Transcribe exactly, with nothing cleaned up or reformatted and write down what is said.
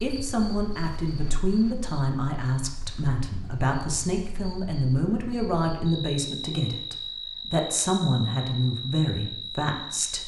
If someone acted between the time I asked Manton about the snake film and the moment we arrived in the basement to get it, that someone had to move very fast.